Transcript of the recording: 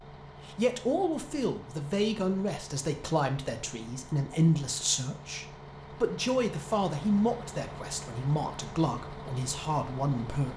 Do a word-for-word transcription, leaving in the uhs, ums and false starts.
Yet all were filled with a vague unrest as they climbed their trees in an endless search. But Joy the father, he mocked their quest when he marked a glug on his hard-won perch.